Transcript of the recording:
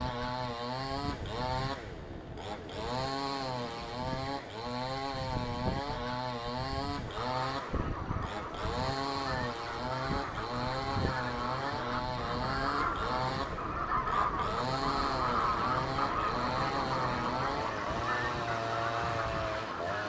(no speech)